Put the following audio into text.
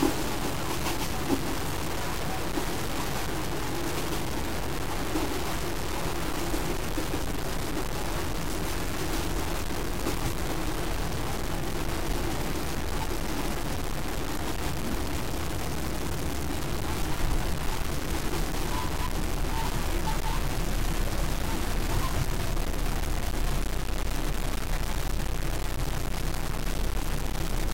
(no speech)